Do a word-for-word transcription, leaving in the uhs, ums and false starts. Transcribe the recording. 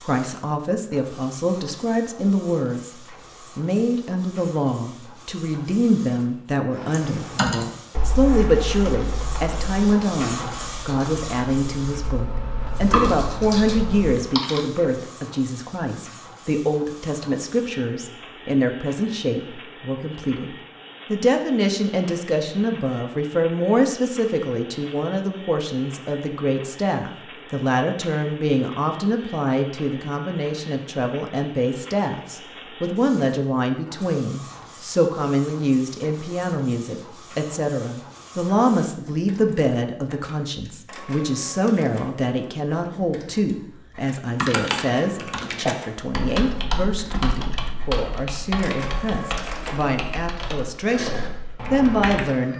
Christ's office, the apostle, describes in the words, made under the law, to redeem them that were under the law. Slowly but surely, as time went on, God was adding to his book, until about four hundred years before the birth of Jesus Christ, the Old Testament scriptures, in their present shape, were completed. The definition and discussion above refer more specifically to one of the portions of the great staff, the latter term being often applied to the combination of treble and bass staffs, with one ledger line between, so commonly used in piano music, et cetera. The law must leave the bed of the conscience, which is so narrow that it cannot hold two, as Isaiah says, chapter twenty-eight, verse twenty, for are sooner impressed by an apt illustration than by learned